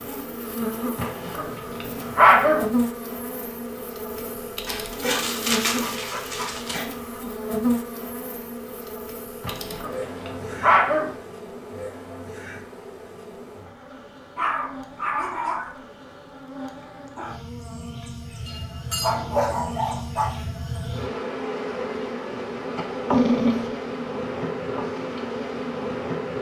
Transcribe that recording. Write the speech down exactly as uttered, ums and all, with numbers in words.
(no speech)